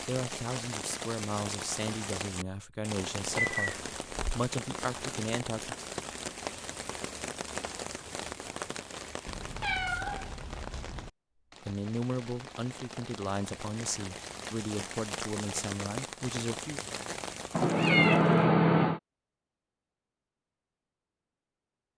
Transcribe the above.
There are thousands of square miles of sandy desert in Africa and Asia set apart, much of the Arctic and Antarctic. And innumerable unfrequented lines upon the sea, really accorded to woman samurai, which is her future.